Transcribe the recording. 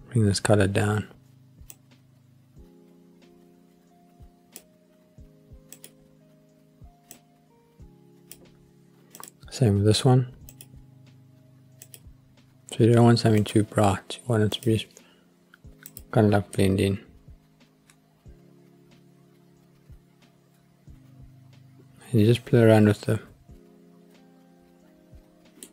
Bring this color down. Same with this one. So you don't want something too bright. You want it to be kind of like blend in. And you just play around with the